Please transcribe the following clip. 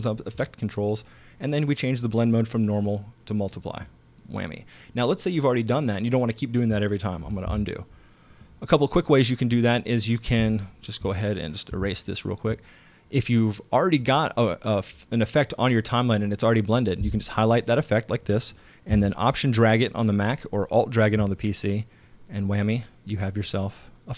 effect controls, and then we change the blend mode from normal to multiply. Whammy. Now let's say you've already done that and you don't want to keep doing that every time. I'm going to undo. A couple of quick ways you can do that is you can just go ahead and just erase this real quick. If you've already got an effect on your timeline and it's already blended, you can just highlight that effect like this and then Option drag it on the Mac or Alt drag it on the PC, and whammy, you have yourself a